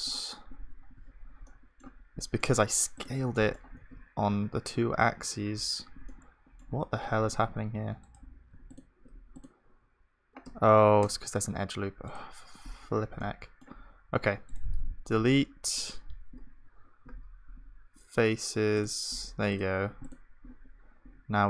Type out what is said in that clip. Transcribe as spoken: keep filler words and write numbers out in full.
It's because I scaled it on the two axes. What the hell is happening here? Oh, it's because there's an edge loop. Oh, flippin' heck. Okay. Delete faces. There you go. Now